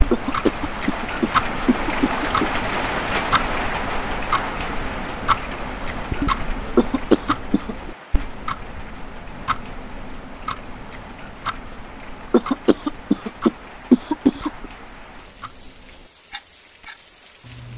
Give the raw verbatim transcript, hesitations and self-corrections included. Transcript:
(no speech)